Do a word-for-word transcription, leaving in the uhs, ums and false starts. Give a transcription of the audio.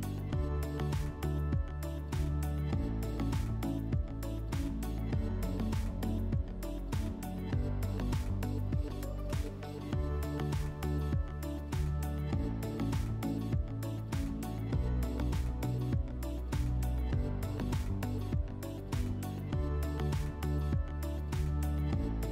(no speech)